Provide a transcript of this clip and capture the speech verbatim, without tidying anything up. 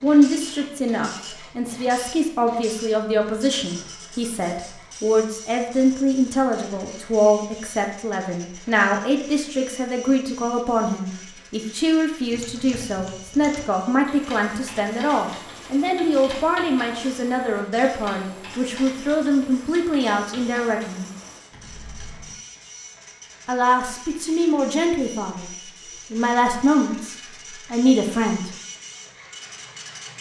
One district's enough, and Sviazhsky is obviously of the opposition, he said, words evidently intelligible to all except Levin. Now eight districts had agreed to call upon him. If two refused to do so, Snetkov might decline to stand at all, and then the old party might choose another of their party, which would throw them completely out in their reckoning. Alas, speak to me more gently, father. In my last moments, I need a friend.